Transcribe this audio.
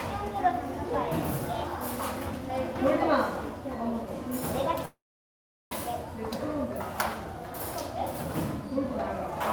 (no speech)